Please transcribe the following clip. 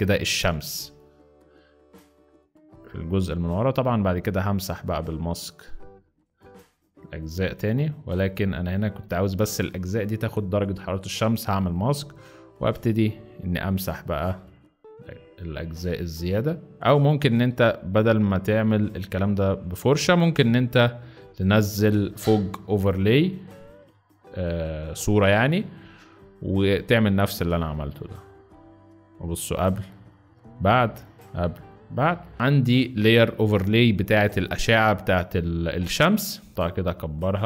كده الشمس في الجزء من ورا. طبعا بعد كده همسح بقى بالماسك اجزاء تاني، ولكن انا هنا كنت عاوز بس الاجزاء دي تاخد درجة حرارة الشمس. هعمل ماسك وابتدي اني امسح بقى الاجزاء الزيادة، او ممكن ان انت بدل ما تعمل الكلام ده بفرشة ممكن ان انت تنزل فوج اوفرلاي صورة يعني، وتعمل نفس اللي انا عملته ده. وبصوا قبل بعد قبل بعد. عندي لاير اوفرلاي بتاعت الاشعة بتاعت الشمس. طبعا كده اكبرها